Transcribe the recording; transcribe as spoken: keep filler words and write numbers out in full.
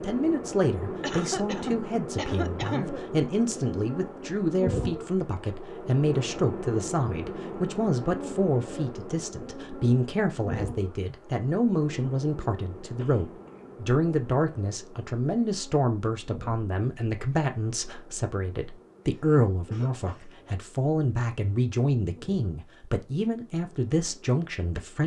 Ten minutes later, they saw two heads appear above, and instantly withdrew their feet from the bucket and made a stroke to the side, which was but four feet distant, being careful as they did that no motion was imparted to the rope. During the darkness, a tremendous storm burst upon them, and the combatants separated. The Earl of Norfolk had fallen back and rejoined the king, but even after this junction the French